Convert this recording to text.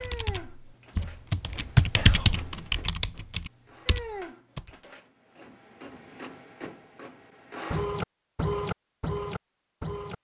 (no speech)